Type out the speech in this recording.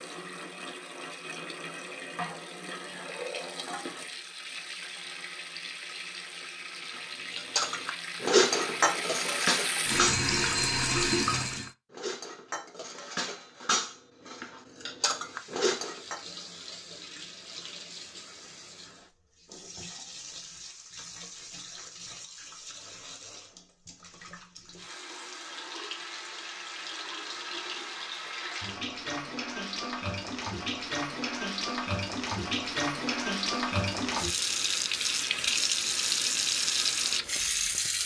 (no speech)